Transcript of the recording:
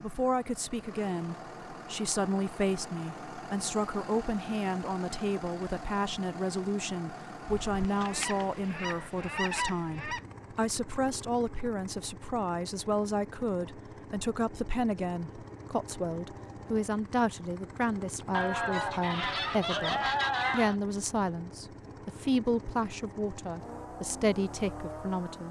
Before I could speak again, she suddenly faced me and struck her open hand on the table with a passionate resolution which I now saw in her for the first time. I suppressed all appearance of surprise as well as I could and took up the pen again. Cotswold, who is undoubtedly the grandest Irish wolfhound ever bred. Again there was a silence, the feeble plash of water, the steady tick of chronometers.